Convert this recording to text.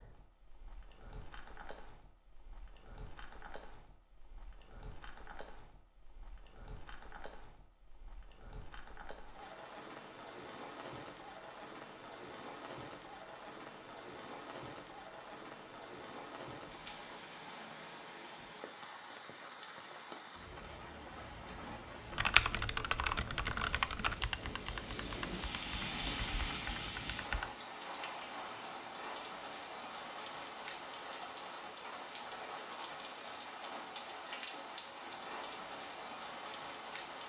(no speech)